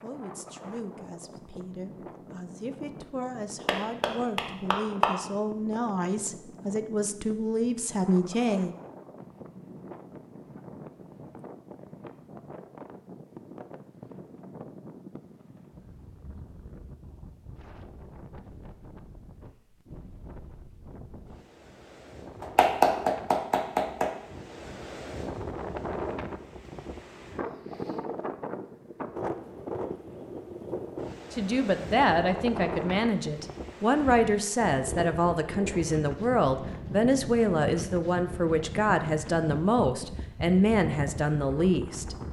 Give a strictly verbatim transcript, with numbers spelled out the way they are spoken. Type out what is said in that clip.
"Oh, it's true," gasped Peter, as if it were as hard work to believe his own eyes as it was to believe Sammy Jay. To do but that, I think I could manage it. One writer says that of all the countries in the world, Venezuela is the one for which God has done the most and man has done the least.